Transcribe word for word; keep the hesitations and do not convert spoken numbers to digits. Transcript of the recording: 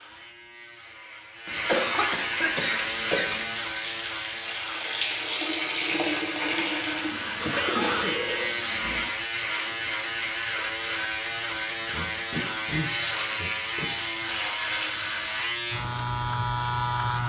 (no speech)